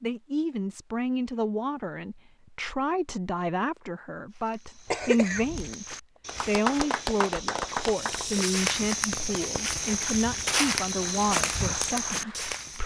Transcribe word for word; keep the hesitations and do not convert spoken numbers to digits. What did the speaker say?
They even sprang into the water and tried to dive after her, but in vain. They only floated like corks in the enchanted pool and could not keep under water for a second.